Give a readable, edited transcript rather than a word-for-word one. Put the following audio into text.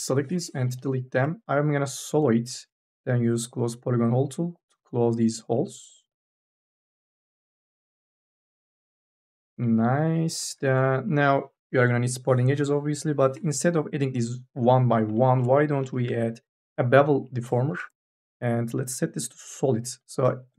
select these and delete them. I'm going to solo it, then use close polygon hole tool to close these holes. Nice. Now we are going to need supporting edges, obviously, but instead of adding these one by one, why don't we add a bevel deformer? And let's set this to solid. So